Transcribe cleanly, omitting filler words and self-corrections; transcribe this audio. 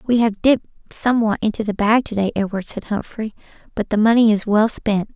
"We have dipped somewhat into the bag today, Edward," said Humphrey, "but the money is well spent.